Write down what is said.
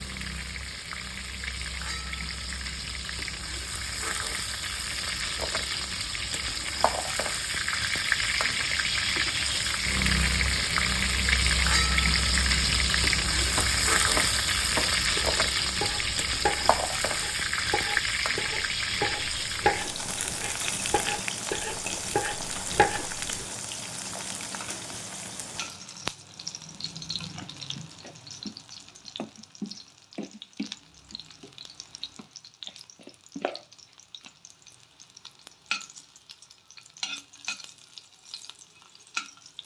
(no speech)